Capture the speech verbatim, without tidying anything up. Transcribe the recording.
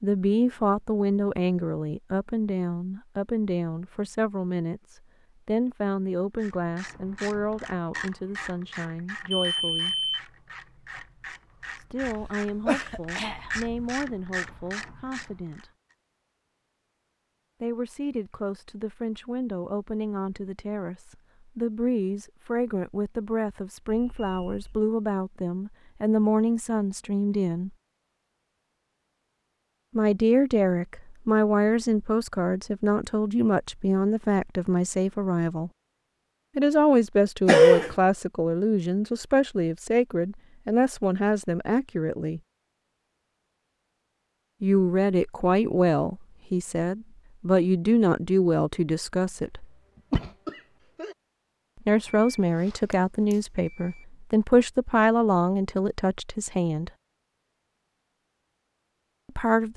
The bee fought the window angrily, up and down, up and down, for several minutes, then found the open glass and whirled out into the sunshine, joyfully. Still, I am hopeful, nay, more than hopeful, confident. They were seated close to the French window opening onto the terrace. The breeze, fragrant with the breath of spring flowers, blew about them, and the morning sun streamed in. My dear Derek, my wires and postcards have not told you much beyond the fact of my safe arrival. It is always best to avoid classical illusions, especially if sacred, unless one has them accurately. You read it quite well, he said, but you do not do well to discuss it. Nurse Rosemary took out the newspaper, then pushed the pile along until it touched his hand. Part of